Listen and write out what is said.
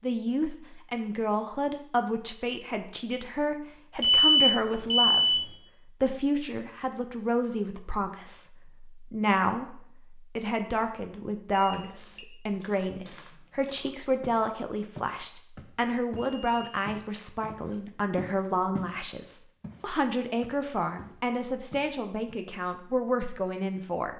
The youth and girlhood of which fate had cheated her had come to her with love. The future had looked rosy with promise. Now it had darkened with dourness and grayness. Her cheeks were delicately flushed, and her wood-brown eyes were sparkling under her long lashes. A 100-acre farm and a substantial bank account were worth going in for.